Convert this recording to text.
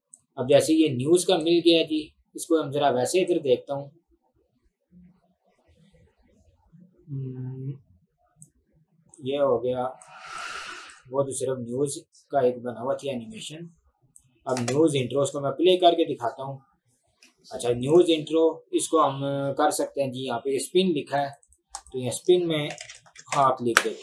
अब जैसे ये न्यूज़ का मिल गया जी, इसको हम ज़रा वैसे इधर देखता हूँ। ये हो गया, वो तो सिर्फ न्यूज़ का एक बना हुआ थी एनिमेशन। अब न्यूज़ इंट्रो को मैं प्ले करके दिखाता हूँ। अच्छा, न्यूज़ इंट्रो इसको हम कर सकते हैं जी, यहाँ पे स्पिन लिखा है तो ये स्पिन में हाथ लिख देते हैं।